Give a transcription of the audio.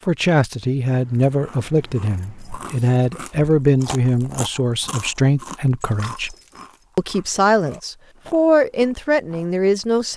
For chastity had never afflicted him. It had ever been to him a source of strength and courage. Keep silence, for in threatening there is no